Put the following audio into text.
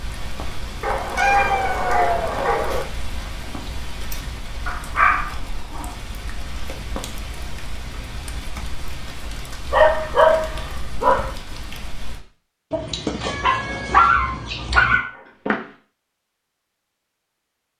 (no speech)